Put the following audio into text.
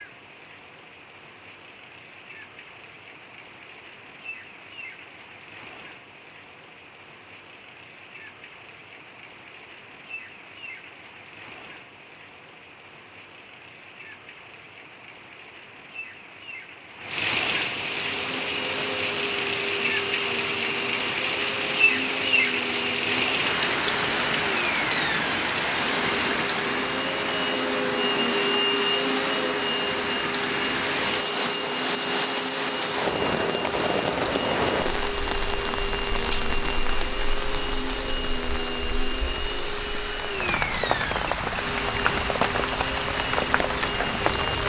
(no speech)